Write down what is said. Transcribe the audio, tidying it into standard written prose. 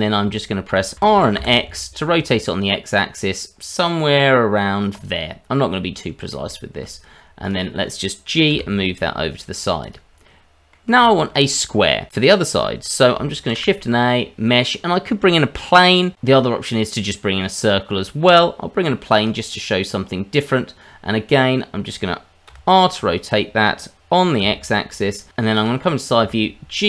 Then I'm just going to press R and X to rotate it on the X-axis somewhere around there. I'm not going to be too precise with this. And then let's just G and move that over to the side. Now I want a square for the other side. So I'm just going to Shift and A, Mesh, and I could bring in a plane. The other option is to just bring in a circle as well. I'll bring in a plane just to show something different. And again, I'm just going to R to rotate that on the X-axis, and then I'm going to come to side view, G